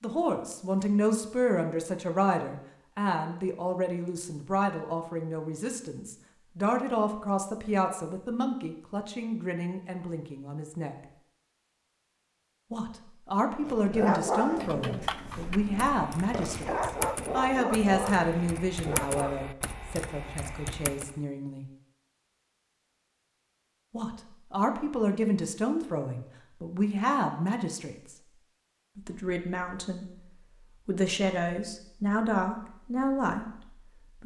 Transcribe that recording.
The horse, wanting no spur under such a rider, and the already loosened bridle offering no resistance, darted off across the piazza with the monkey clutching, grinning, and blinking on his neck. What? Our people are given to stone throwing. We have magistrates. I hope he has had a new vision, however, said Francesco Cei sneeringly. What? Our people are given to stone throwing, but we have magistrates. The dread mountain, with the shadows, now dark, now light,